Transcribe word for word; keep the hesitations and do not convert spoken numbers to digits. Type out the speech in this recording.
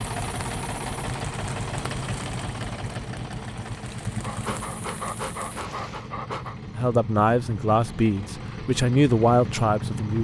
held up knives and glass beads, which I knew the wild tribes of the New